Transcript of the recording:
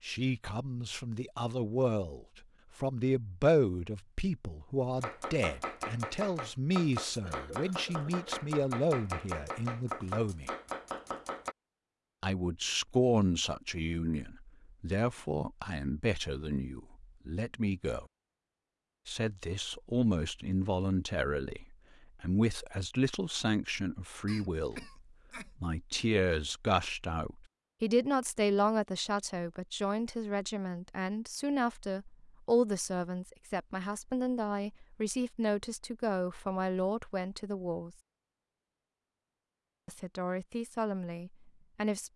She comes from the other world, from the abode of people who are dead, and tells me so when she meets me alone here in the gloaming. I would scorn such a union. Therefore I am better than you. Let me go." Said this almost involuntarily, and with as little sanction of free will. My tears gushed out. He did not stay long at the chateau, but joined his regiment, and, soon after, all the servants, except my husband and I, received notice to go, for my lord went to the wars," said Dorothy solemnly, "and if